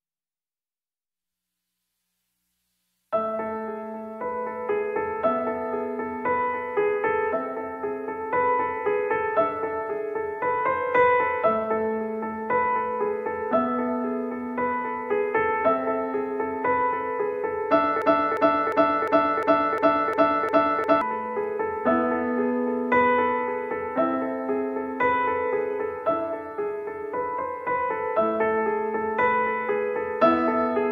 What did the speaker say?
(no speech)